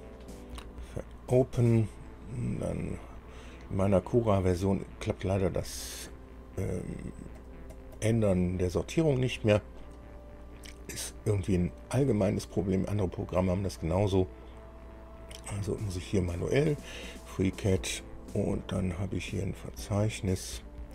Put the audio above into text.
Open. Dann in meiner Cura-Version klappt leider das Ändern der Sortierung nicht mehr. Ist irgendwie ein allgemeines Problem. Andere Programme haben das genauso. Also muss ich hier manuell FreeCAD und dann habe ich hier ein Verzeichnis